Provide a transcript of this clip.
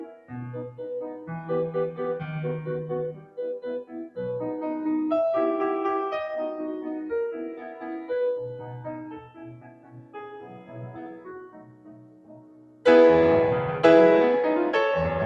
(no speech)